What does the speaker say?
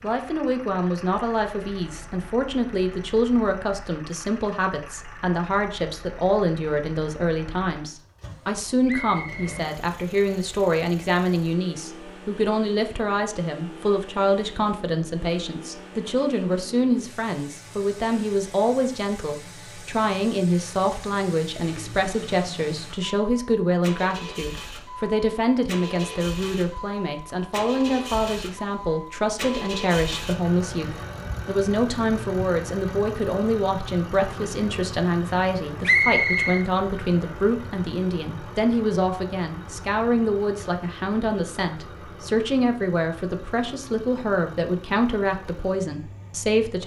Life in a wigwam was not a life of ease, and fortunately the children were accustomed to simple habits and the hardships that all endured in those early times. "I soon come," he said after hearing the story and examining Eunice, who could only lift her eyes to him, full of childish confidence and patience. The children were soon his friends, but with them he was always gentle, trying in his soft language and expressive gestures to show his goodwill and gratitude, for they defended him against their ruder playmates and, following their father's example, trusted and cherished the homeless youth. There was no time for words, and the boy could only watch in breathless interest and anxiety the fight which went on between the brute and the Indian. Then he was off again, scouring the woods like a hound on the scent, searching everywhere for the precious little herb that would counteract the poison, save the